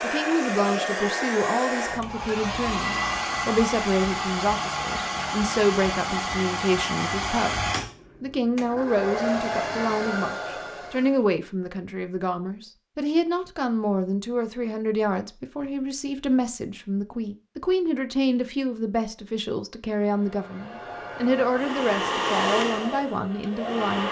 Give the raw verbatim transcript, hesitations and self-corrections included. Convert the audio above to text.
The king was obliged to pursue all these complicated journeys, or be separated from his officers, and so break up his communication with his power. The king now arose and took up the line of march, turning away from the country of the Garmers. But he had not gone more than two or three hundred yards before he received a message from the queen. The queen had retained a few of the best officials to carry on the government, and had ordered the rest to fall one by one into the line of